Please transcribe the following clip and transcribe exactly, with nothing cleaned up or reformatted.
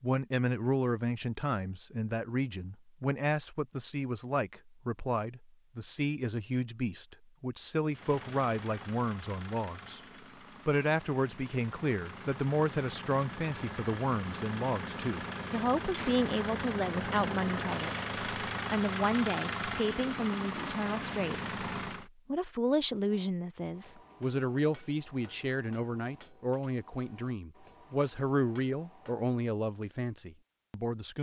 One eminent ruler of ancient times in that region, when asked what the sea was like, replied, "The sea is a huge beast, which silly folk ride like worms on logs." But it afterwards became clear that the Moors had a strong fancy for the worms and logs too. The hope of being able to live without money troubles, and of one day escaping from these eternal straits. What a foolish illusion this is. Was it a real feast we had shared an overnight, or only a quaint dream? Was Heru real, or only a lovely fancy? Aboard the schooner